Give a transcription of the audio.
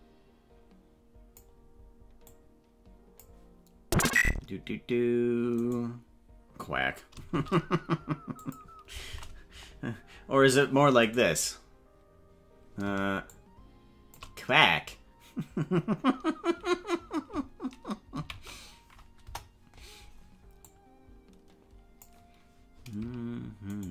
Quack. Or is it more like this? Quack.